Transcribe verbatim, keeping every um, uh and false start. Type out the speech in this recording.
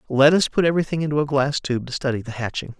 Let us put everything into a glass tube to study the hatching.